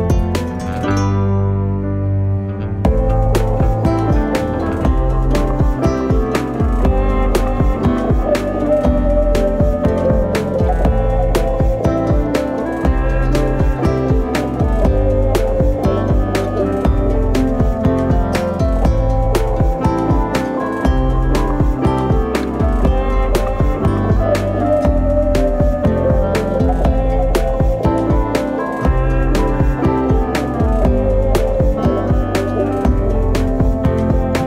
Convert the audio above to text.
(no speech)